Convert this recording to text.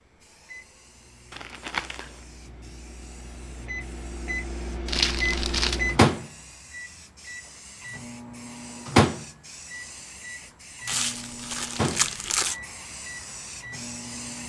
(no speech)